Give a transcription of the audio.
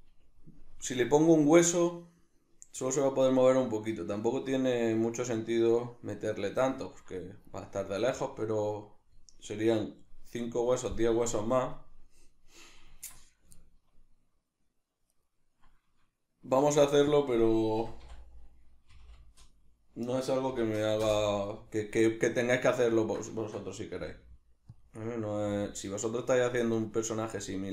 Si le pongo un hueso, solo se va a poder mover un poquito. Tampoco tiene mucho sentido meterle tanto, porque va a estar de lejos, pero serían 5 huesos, 10 huesos más. Vamos a hacerlo, pero no es algo que me haga... que tengáis que hacerlo vosotros si queréis. No es... Si vosotros estáis haciendo un personaje similar